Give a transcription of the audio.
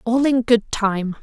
all in good time.